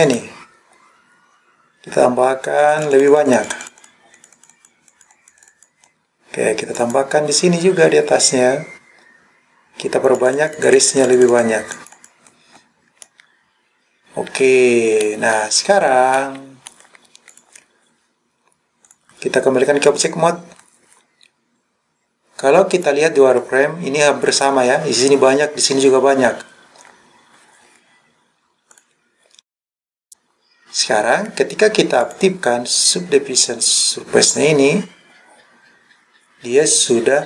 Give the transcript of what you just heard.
Ini kita tambahkan lebih banyak. Oke, kita tambahkan di sini juga di atasnya. Kita perbanyak garisnya lebih banyak. Oke, nah sekarang kita kembalikan ke object mode. Kalau kita lihat di wireframe, ini hampir sama ya. Di sini banyak, di sini juga banyak. Sekarang ketika kita aktifkan subdivision surface-nya ini, dia sudah